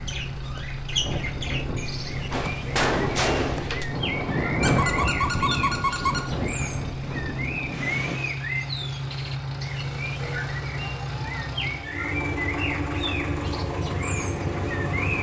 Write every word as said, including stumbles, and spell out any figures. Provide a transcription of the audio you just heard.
(no speech)